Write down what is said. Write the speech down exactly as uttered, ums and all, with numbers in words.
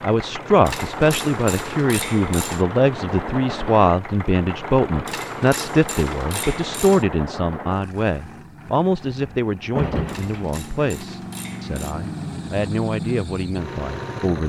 I was struck especially by the curious movements of the legs of the three swathed and bandaged boatmen. Not stiff they were, but distorted in some odd way, almost as if they were jointed in the wrong place, said I. I had no idea of what he meant by over